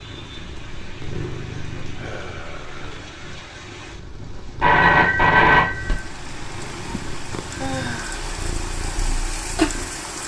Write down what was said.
(no speech)